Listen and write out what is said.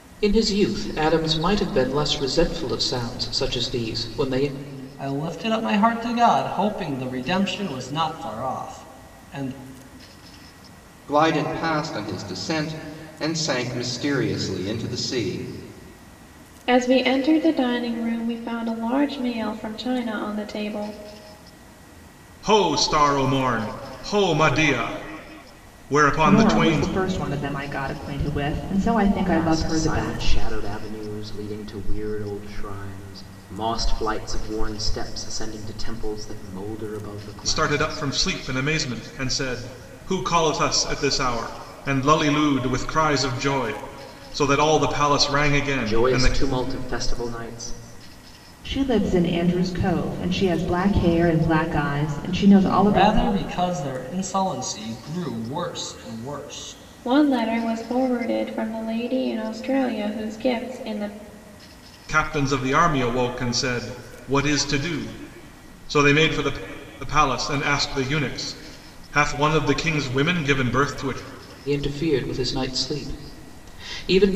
In his youth, Adams might have been less resentful of sounds such as these, when they... I lifted up my heart to God, hoping the redemption was not far off, and... glided past on his descent, and sank mysteriously into the sea. As we entered the dining room, we found a large meal from China on the table. Ho, Star o' Morn! Ho, Medea! Whereupon Nora the twain... was the first one of them I got acquainted with, and so I think I love her the best. Shadowed avenues leading to weird old shrines, mossed flights of worn steps ascending to temples that molder above the clouds. Started up from sleep in amazement, and said, Who calleth us at this hour? And lullilooed with cries of joy, so that all the palace rang again. Joyous and the tumult of festival nights. She lives in Andrew's Cove, and she has black hair and black eyes, and she knows all about... Rather because their insolency grew worse and worse. One letter was forwarded from the lady in Australia whose gifts in the... Captains of the army awoke and said, What is to do? So they made for the palace and asked the eunuchs, Hath one of the king's women given birth to it? He interfered with his night's sleep. Even